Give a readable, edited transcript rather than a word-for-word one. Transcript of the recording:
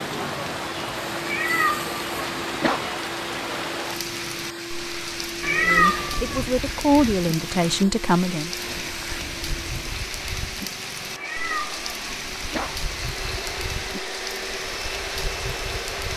It was with a cordial invitation to come again.